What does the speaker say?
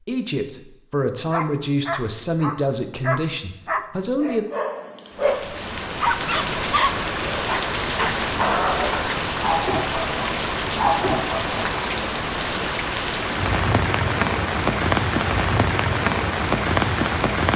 Egypt, for a time reduced to a semi-desert condition, has only